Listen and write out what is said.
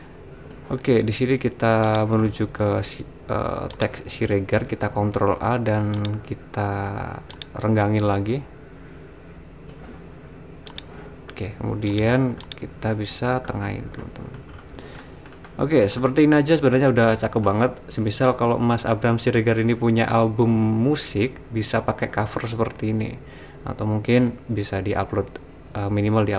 Oke, di sini kita menuju ke teks Siregar, kita Ctrl A dan kita renggangin lagi. Oke, kemudian kita bisa tengahin, teman-teman. Oke, seperti ini aja sebenarnya udah cakep banget. Semisal kalau Mas Abraham Siregar ini punya album musik, bisa pakai cover seperti ini, atau mungkin bisa diupload, minimal